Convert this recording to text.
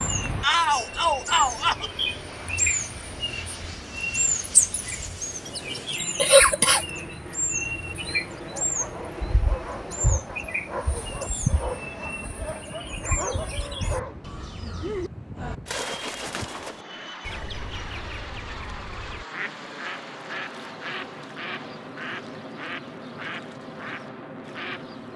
Ow, ow, ow, ow.